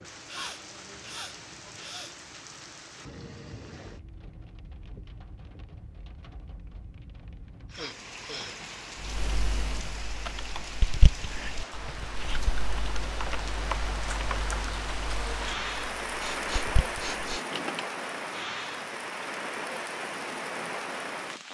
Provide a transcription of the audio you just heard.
(no speech)